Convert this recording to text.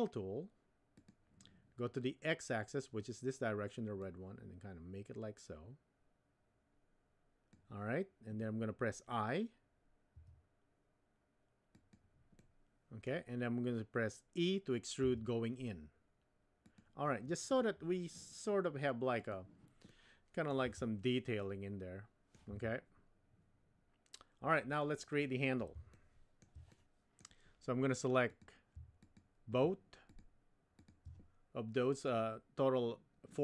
tool, go to the x-axis, which is this direction, the red one, and then kind of make it like so. All right, and then I'm going to press I. Okay, and then I'm going to press E to extrude going in. All right, just so that we sort of have like a kind of like some detailing in there. Okay. All right, now let's create the handle. So I'm going to select both of those total